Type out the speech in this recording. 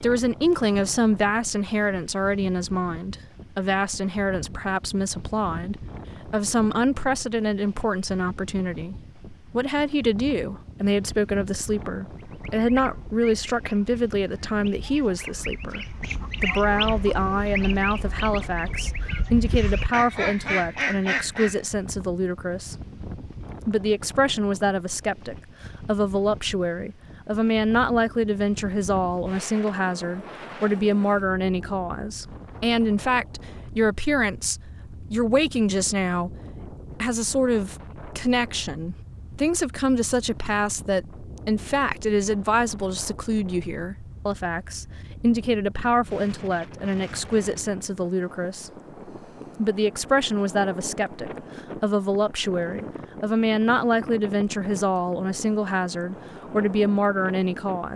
There was an inkling of some vast inheritance already in his mind, a vast inheritance perhaps misapplied, of some unprecedented importance and opportunity. What had he to do? And they had spoken of the sleeper. It had not really struck him vividly at the time that he was the sleeper. The brow, the eye, and the mouth of Halifax indicated a powerful intellect and an exquisite sense of the ludicrous. But the expression was that of a skeptic, of a voluptuary, of a man not likely to venture his all on a single hazard or to be a martyr in any cause. And, in fact, your appearance, your waking just now, has a sort of connection. Things have come to such a pass that, in fact, it is advisable to seclude you here. Halifax indicated a powerful intellect and an exquisite sense of the ludicrous. But the expression was that of a skeptic, of a voluptuary, of a man not likely to venture his all on a single hazard or to be a martyr in any cause.